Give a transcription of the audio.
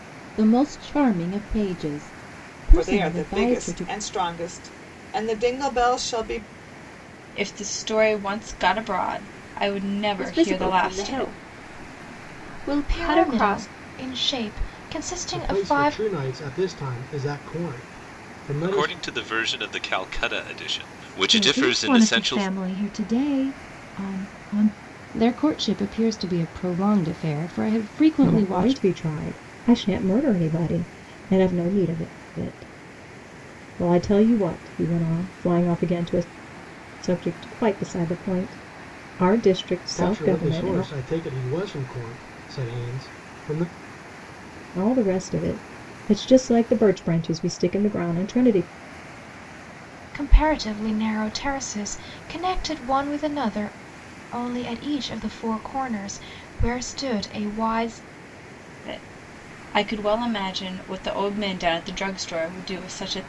the most charming of pages. For they are the biggest and strongest, and the Dingle Bells shall be... If the story once got abroad, I would never hear the last of it. Will Paternoster in shape, consisting of 5... The place for true knights at this time is at Corn. According to the version of the Calcutta edition, which differs in essential... family here today. Their courtship appears to be a prolonged affair, for I have frequently watched... to be tried. I shan't murder anybody, and have no need of it. Well, I tell you what, he went on, flying off again to a subject quite beside the point. Our district self-government... After source, I take it he was from Corn, said Haynes. From the... all the rest of it. It's just like the birch branches we stick in the ground on Trinity. Comparatively narrow terraces, connected one with another, only at each of the 4 corners, where stood a wide... I could well imagine what the old man down at the drugstore would do with such a